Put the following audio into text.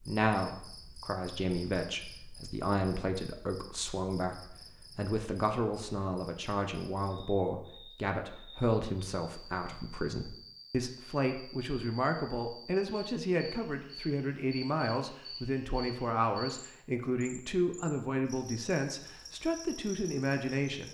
"Now," cries Jamie Vetch, as the iron-plated oak swung back, and with the guttural snarl of a charging wild boar, Gabbett hurled himself out of the prison. His flight, which was remarkable, inasmuch as he had covered 380 miles within 24 hours, including 2 unavoidable descents, struck the Teuton imagination.